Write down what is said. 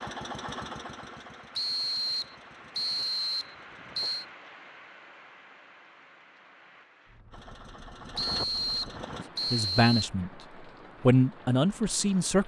His banishment. When an unforeseen circumstance